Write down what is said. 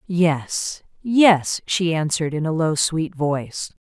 Yes, yes, she answered in a low, sweet voice.